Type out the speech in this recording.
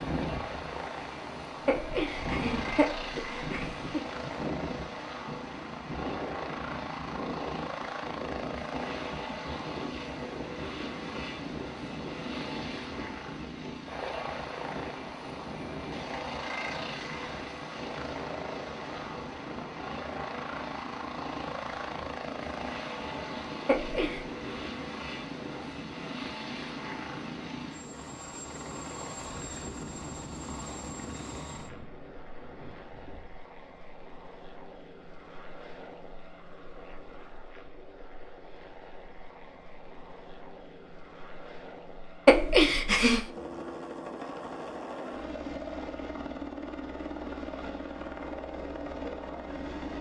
(no speech)